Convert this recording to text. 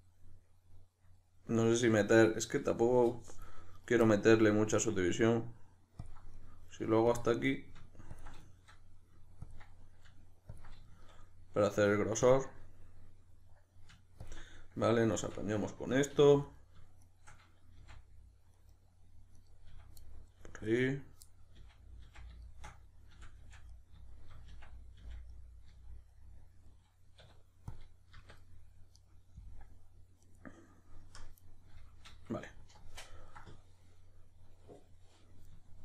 No sé si meter... Es que tampoco quiero meterle mucha subdivisión. Si lo hago hasta aquí, para hacer el grosor, vale, nos apañamos con esto, por ahí, vale.